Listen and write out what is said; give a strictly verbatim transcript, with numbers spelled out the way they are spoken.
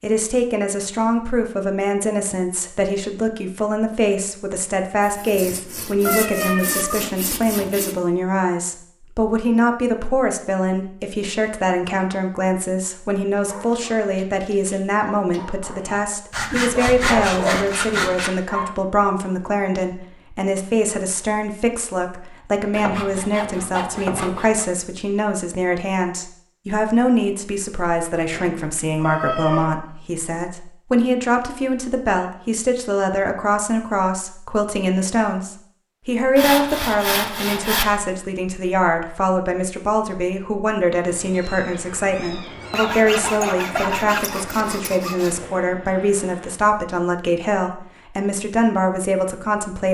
It is taken as a strong proof of a man's innocence that he should look you full in the face with a steadfast gaze when you look at him with suspicion plainly visible in your eyes. But would he not be the poorest villain if he shirked that encounter of glances when he knows full surely that he is in that moment put to the test? He was very pale as he wrote city words in the comfortable brougham from the Clarendon, and his face had a stern, fixed look, like a man who has nerved himself to meet some crisis which he knows is near at hand. "You have no need to be surprised that I shrink from seeing Margaret Beaumont," he said. When he had dropped a few into the belt, he stitched the leather across and across, quilting in the stones. He hurried out of the parlour and into a passage leading to the yard, followed by Mister Balderby, who wondered at his senior partner's excitement. He traveled very slowly, for the traffic was concentrated in this quarter by reason of the stoppage on Ludgate Hill, and Mister Dunbar was able to contemplate